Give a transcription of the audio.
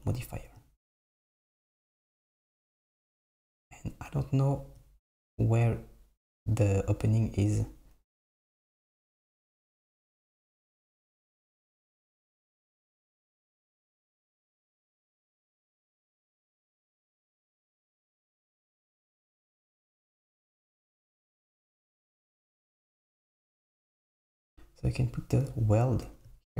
modifier. And I don't know where the opening is. So you can put the weld